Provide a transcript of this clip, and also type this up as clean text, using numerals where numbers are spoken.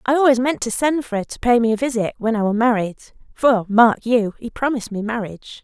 I always meant to send for her to pay me a visit when I were married, for, mark you, he promised me marriage.